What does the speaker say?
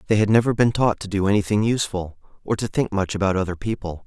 They had never been taught to do anything useful or to think much about other people.